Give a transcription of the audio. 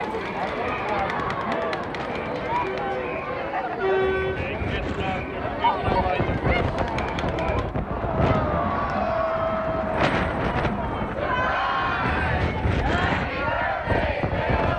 (no speech)